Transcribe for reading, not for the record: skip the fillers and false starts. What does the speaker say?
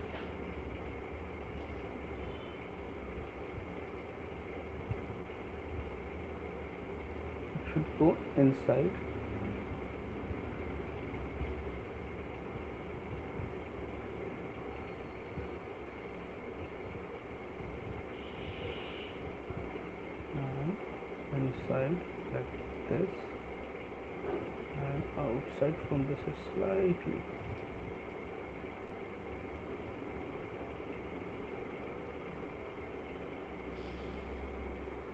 Should go inside. Inside like this, and outside from this is slightly.